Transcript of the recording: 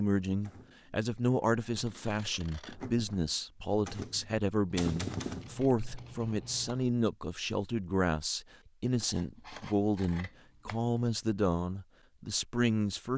emerging, as if no artifice of fashion, business, politics had ever been, forth from its sunny nook of sheltered grass, innocent, golden, calm as the dawn, the spring's first